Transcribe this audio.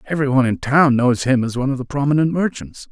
Everyone in town knows him as one of the prominent merchants.